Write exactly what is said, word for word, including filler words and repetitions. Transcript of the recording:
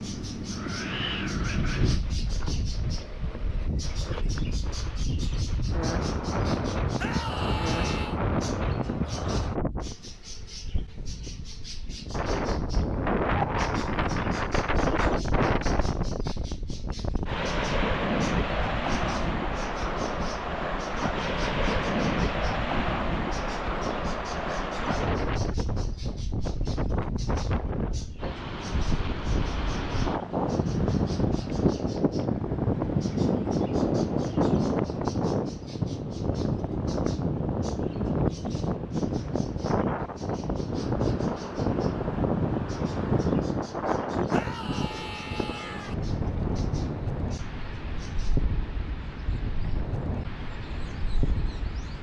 (no speech)